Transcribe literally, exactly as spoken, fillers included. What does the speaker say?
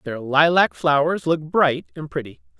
Their lilac flowers look bright and pretty.